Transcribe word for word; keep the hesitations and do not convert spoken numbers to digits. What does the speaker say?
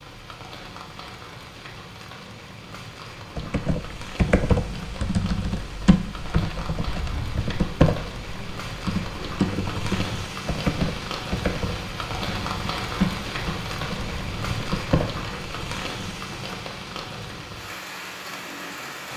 (no speech)